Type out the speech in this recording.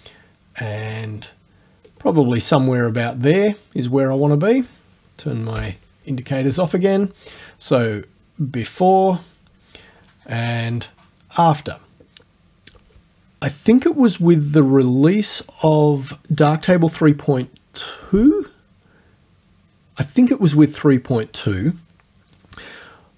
and probably somewhere about there is where I want to be. Turn my indicators off again. So before and after. I think it was with the release of Darktable 3.2. I think it was with 3.2.